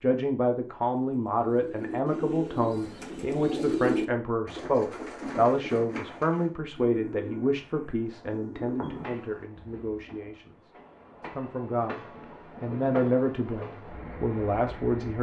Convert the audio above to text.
judging by the calmly moderate and amicable tone in which the French emperor spoke. Balashëv was firmly persuaded that he wished for peace and intended to enter into negotiations. "Come from God, and men are never to blame," were the last words he heard.